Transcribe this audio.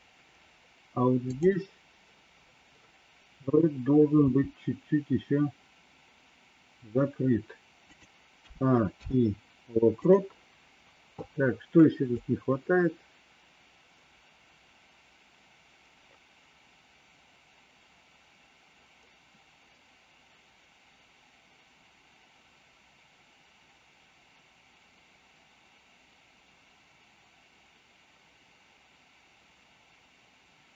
А вот здесь проект должен быть чуть-чуть еще закрыт. И локрот. Так, что еще тут не хватает?